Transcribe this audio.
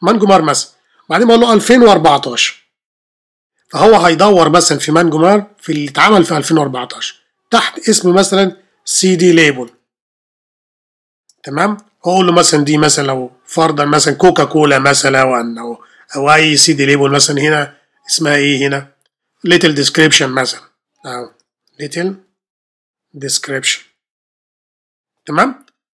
مانجومار مثلا، بعدين بقول له 2014، فهو هيدور مثلا في مانجومار في اللي اتعمل في 2014 تحت اسم مثلا CD ليبل. تمام، هقول له مثلا دي مثلا لو فرضا مثلا كوكا كولا مثلا او اي CD ليبل مثلا هنا اسمها ايه هنا؟ little description مثلا او little description. تمام،